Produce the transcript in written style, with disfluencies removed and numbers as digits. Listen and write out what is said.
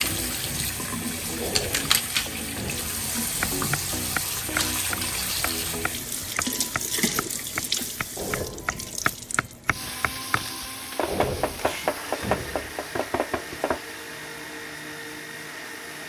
(no speech)